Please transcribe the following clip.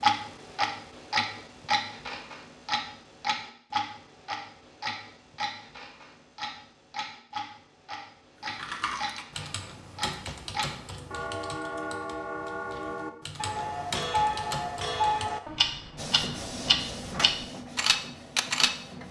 (no speech)